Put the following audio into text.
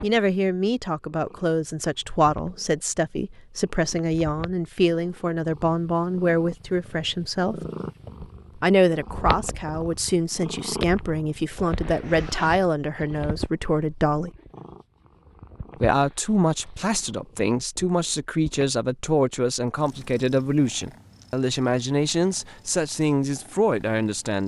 "You never hear me talk about clothes and such twaddle," said Stuffy, suppressing a yawn and feeling for another bonbon wherewith to refresh himself. "I know that a cross cow would soon send you scampering if you flaunted that red tile under her nose," retorted Dolly. "There are too much plastered up things, too much the creatures of a tortuous and complicated evolution. Childish imaginations, such things as Freud, I understand."